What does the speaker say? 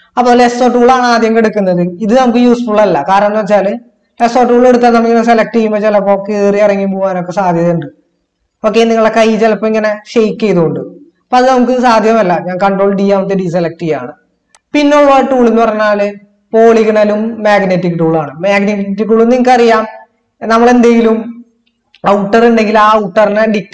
അതുപോലെ SO ടൂളാണ് ആദ്യം എടുക്കുന്നത്. ഇത് നമുക്ക് യൂസ്ഫുൾ അല്ല. കാരണം എന്ന് വെച്ചാൽ SO ടൂൾ എടുത്താൽ നമ്മളിങ്ങനെ സെലക്ട് ചെയ്യുമ്പോൾ ചിലപ്പോൾ കയറി ഇറങ്ങി പോകാനൊക്കെ സാധ്യതയുണ്ട്. ഓക്കെ, നിങ്ങളെ കൈ ചിലപ്പോൾ ഇങ്ങനെ ഷെയ്ക്ക് ചെയ്തുകൊണ്ട്, അപ്പൊ അത് നമുക്ക് സാധ്യമല്ല. ഞാൻ Ctrl+D ആമത്തെ ഡീസെലക്ട് ചെയ്യാണ്. പിന്നുള്ള ടൂൾ എന്ന് പറഞ്ഞാൽ പോളിഗണലും മാഗ്നറ്റിക് ടൂളാണ്. മാഗ്നറ്റിക് ടൂൾ നിങ്ങൾക്ക് അറിയാം, നമ്മൾ എന്തെങ്കിലും ഔട്ടർ ഉണ്ടെങ്കിൽ ആ ഔട്ടറിനെ